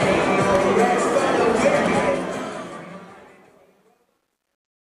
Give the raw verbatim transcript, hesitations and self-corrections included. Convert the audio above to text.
(no speech)